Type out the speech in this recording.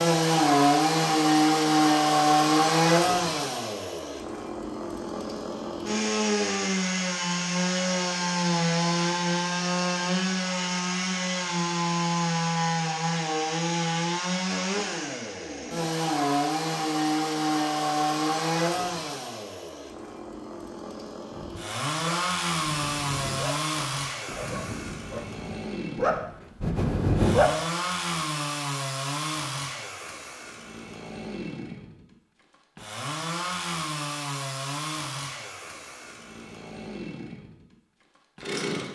(no speech)